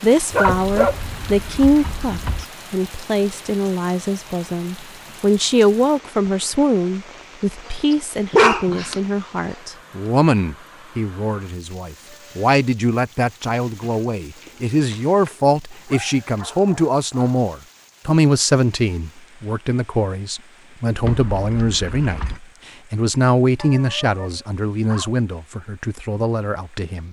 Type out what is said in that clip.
This flower the king plucked and placed in Eliza's bosom when she awoke from her swoon with peace and happiness in her heart. "Woman," he roared at his wife, "why did you let that child go away? It is your fault if she comes home to us no more." Tommy was 17, worked in the quarries, went home to Bollingers every night, and was now waiting in the shadows under Lena's window for her to throw the letter out to him.